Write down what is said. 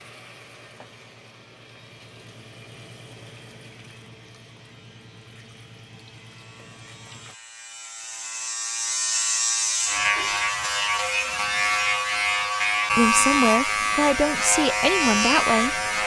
Somewhere, but I don't see anyone that way.